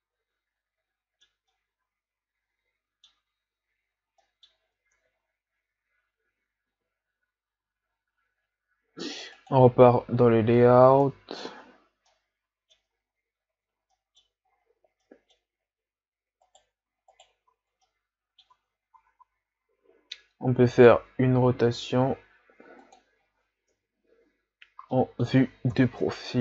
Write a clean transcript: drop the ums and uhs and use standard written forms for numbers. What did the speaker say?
On repart dans le layout. On peut faire une rotation en vue de profil.